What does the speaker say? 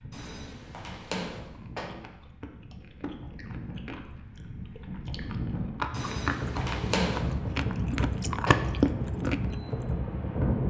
(no speech)